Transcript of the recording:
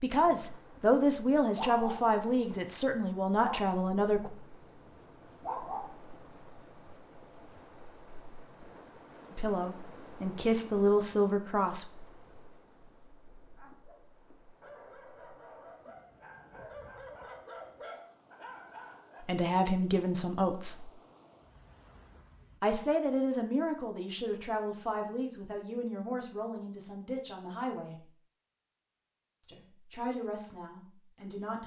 Because, though this wheel has traveled 5 leagues, it certainly will not travel another... pillow, and kiss the little silver cross. And to have him given some oats. I say that it is a miracle that you should have traveled 5 leagues without you and your horse rolling into some ditch on the highway. Try to rest now, and do not